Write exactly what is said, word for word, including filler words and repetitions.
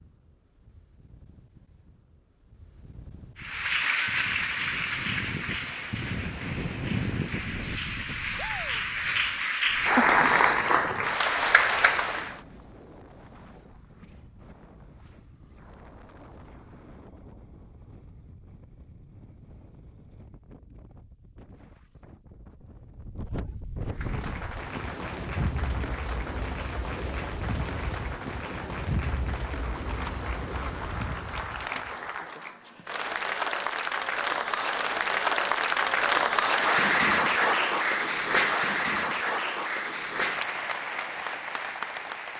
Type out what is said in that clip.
(no speech)